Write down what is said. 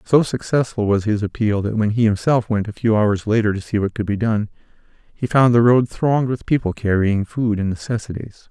So successful was his appeal that when he himself went a few hours later to see what could be done, he found the road thronged with people carrying food and necessities.